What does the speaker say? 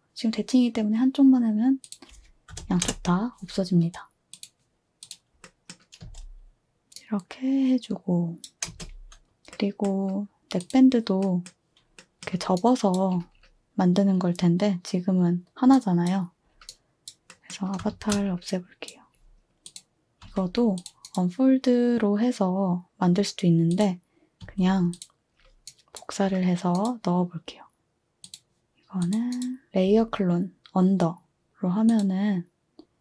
지금 대칭이기 때문에 한쪽만 하면 양쪽 다 없어집니다. 이렇게 해주고, 그리고 넥밴드도 이렇게 접어서 만드는 걸 텐데 지금은 하나잖아요. 그래서 아바타를 없애볼게요. 이것도 언폴드로 해서 만들 수도 있는데 그냥 복사를 해서 넣어볼게요. 이거는 레이어 클론 언더로 하면은